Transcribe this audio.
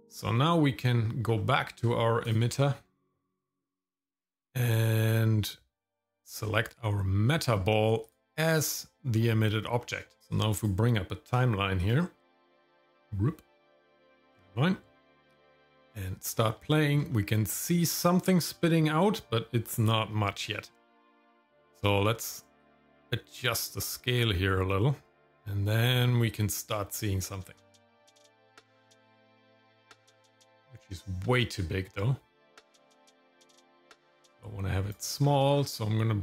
So now we can go back to our emitter and select our meta ball as the emitted object. So now if we bring up a timeline here, and start playing, we can see something spitting out, but it's not much yet. So let's adjust the scale here a little, and then we can start seeing something. Which is way too big though. I want to have it small, so I'm going to